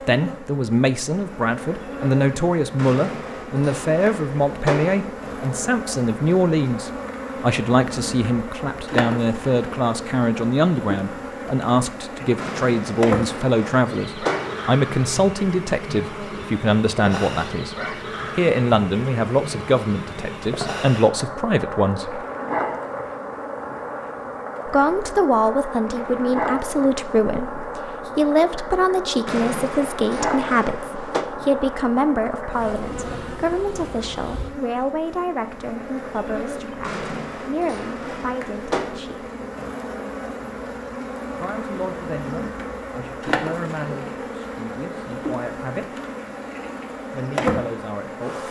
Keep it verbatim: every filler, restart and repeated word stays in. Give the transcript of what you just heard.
Then there was Mason of Bradford, and the notorious Muller, and Lefebvre of Montpellier, and Sampson of New Orleans. I should like to see him clapped down in a third-class carriage on the Underground, and asked to give the trades of all his fellow travellers. I'm a consulting detective, if you can understand what that is. Here in London we have lots of government detectives, and lots of private ones. Going to the wall with Lundy would mean absolute ruin. He lived but on the cheekiness of his gait and habits. He had become Member of Parliament, government official, railway director, and club aristocrat, merely by dint of cheek. If I was a lord of anyone, I should prefer a man with studious and quiet habits. When these fellows are at fault,